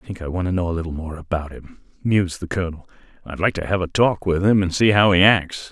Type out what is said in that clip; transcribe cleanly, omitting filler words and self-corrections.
I think I want to know a little more about him," mused the colonel. "I'd like to have a talk with him and see how he acts."